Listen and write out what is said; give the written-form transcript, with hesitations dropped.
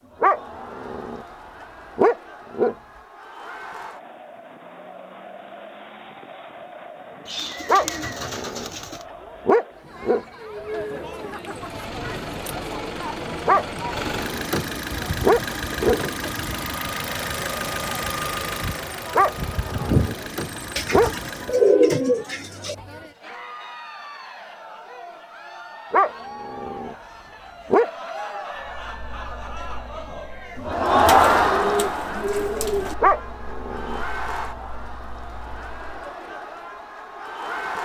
(no speech)